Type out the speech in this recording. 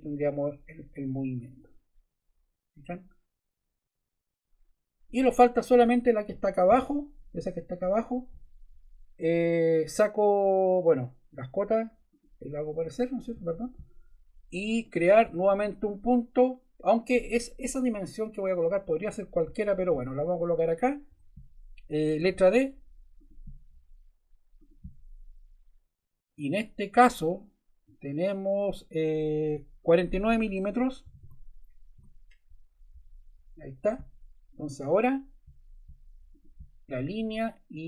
tendríamos el movimiento. ¿Fijan? Y nos falta solamente la que está acá abajo. Esa que está acá abajo. Saco, bueno, las cotas, la hago aparecer, ¿no es cierto? Perdón. Y crear nuevamente un punto. Aunque es esa dimensión que voy a colocar podría ser cualquiera, pero bueno, la vamos a colocar acá. Letra D. Y en este caso tenemos 49 milímetros. Ahí está. Entonces ahora la línea y